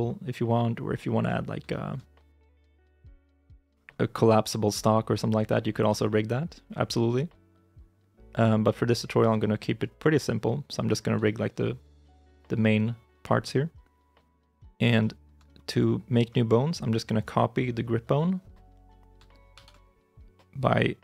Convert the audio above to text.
if you want, or if you want to add like a collapsible stock or something like that, you could also rig that, absolutely. But for this tutorial, I'm going to keep it pretty simple. So I'm just going to rig like the main parts here. And to make new bones, I'm just going to copy the grip bone by